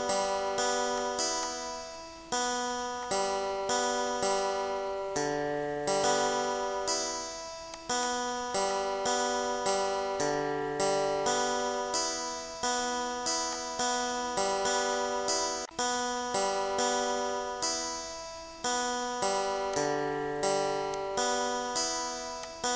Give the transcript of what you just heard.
(no speech)